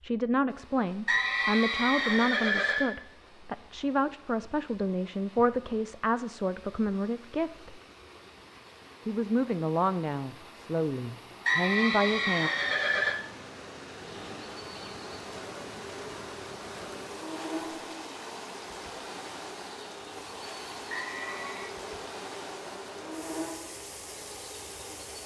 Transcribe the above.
She did not explain, and the child would not have understood, that she vouched for a special donation for the case as a sort of a commemorative gift. He was moving along now, slowly, hanging by his hand.